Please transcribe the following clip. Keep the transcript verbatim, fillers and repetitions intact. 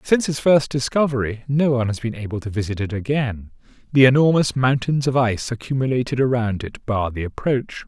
Since its first discovery, no one has been able to visit it again. The enormous mountains of ice accumulated around it bar the approach.